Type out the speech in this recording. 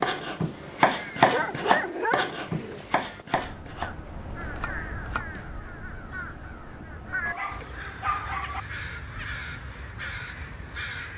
(no speech)